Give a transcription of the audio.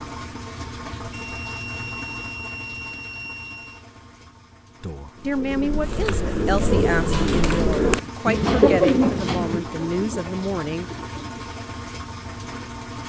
Door. Dear Mammy, what is it? Elsie asked in quite forgetting for the moment the news of the morning.